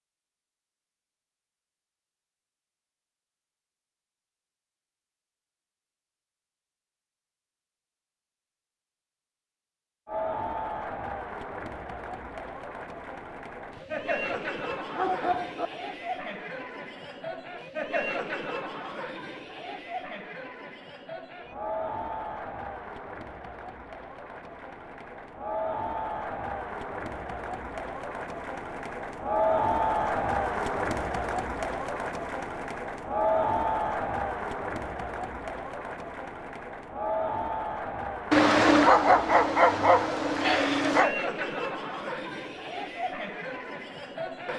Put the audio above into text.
(no speech)